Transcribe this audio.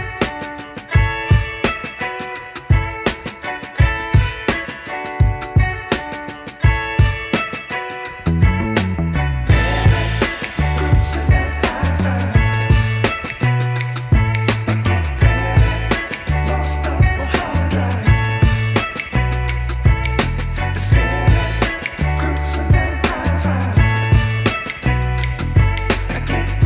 (no speech)